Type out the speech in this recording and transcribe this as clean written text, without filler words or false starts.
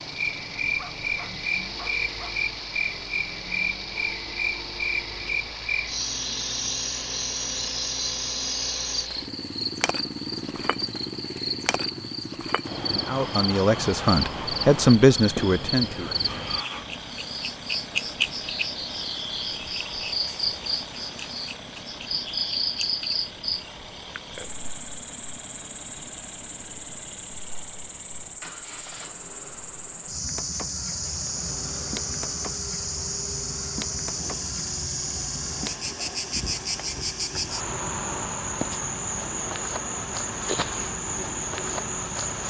Out on the Alexis hunt, had some business to attend to.